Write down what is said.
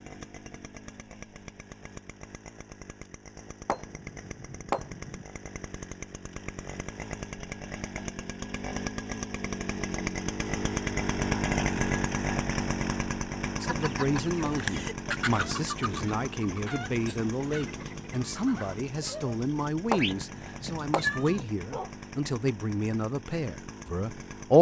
The Brazen Mountain. My sisters and I came here to bathe in the lake, and somebody has stolen my wings, so I must wait here until they bring me another pair for